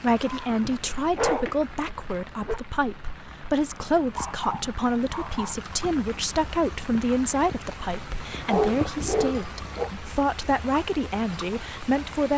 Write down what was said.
Raggedy Andy tried to wiggle backward up the pipe, but his clothes caught upon a little piece of tin which stuck out from the inside of the pipe, and there he stayed, and thought that Raggedy Andy meant for them